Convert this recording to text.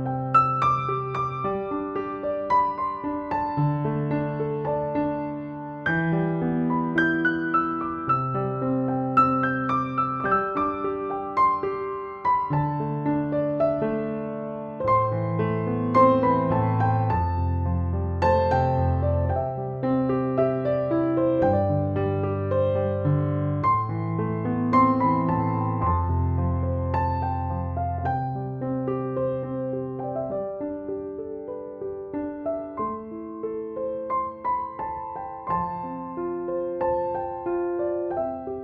(no speech)